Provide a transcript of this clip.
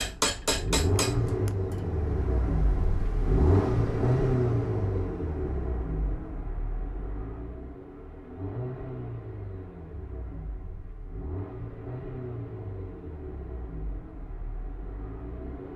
(no speech)